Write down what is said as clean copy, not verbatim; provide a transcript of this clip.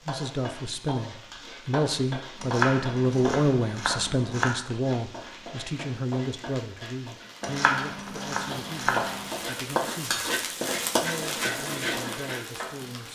Mrs. Duff was spinning, and Elsie, by the light of a little oil lamp suspended against the wall, was teaching her youngest brother to read. When he looked for Elsie and did not see her.